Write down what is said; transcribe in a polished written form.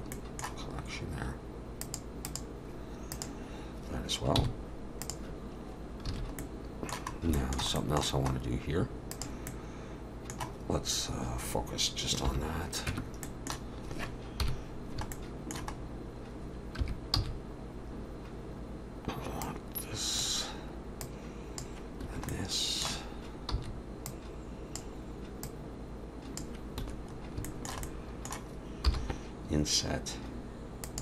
collection there. That as well. Now, something else I want to do here. Let's focus just on that. I want this and this. Inset.